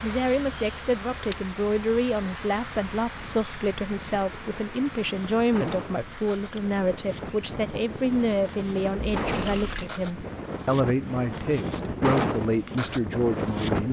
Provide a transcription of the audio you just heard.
There imitates the dropped his embroidery on his lap and laughed softly to himself with an impish enjoyment of my poor little narrative, which set every nerve in me on edge as I looked at him. "Elevate my taste," wrote the late Mr. George Moray,